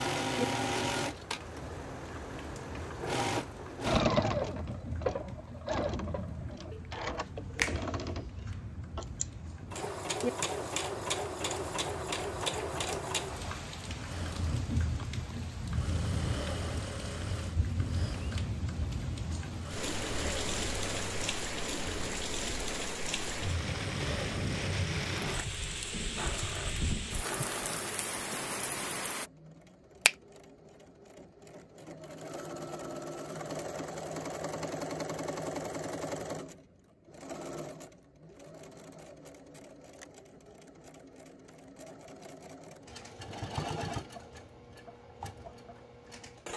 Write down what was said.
(no speech)